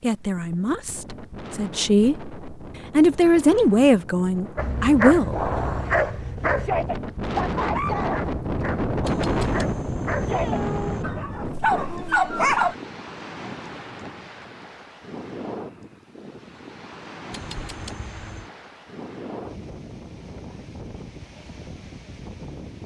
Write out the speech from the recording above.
"Yet there I must," said she, "and if there is any way of going, I will."